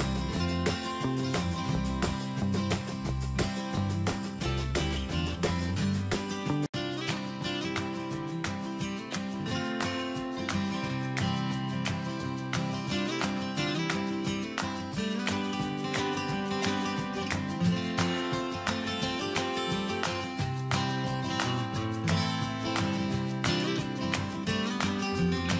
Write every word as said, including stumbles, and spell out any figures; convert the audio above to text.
(no speech)